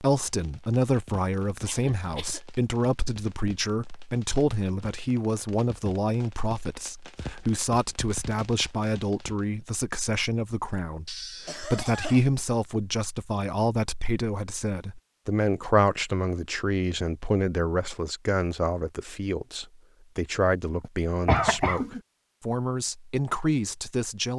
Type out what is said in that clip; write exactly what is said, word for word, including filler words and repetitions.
Elston, another friar of the same house, interrupted the preacher and told him that he was one of the lying prophets, who sought to establish by adultery the succession of the crown, but that he himself would justify all that Peyto had said. The men crouched among the trees and pointed their restless guns out at the fields. They tried to look beyond the smoke. Formers increased this jealousy.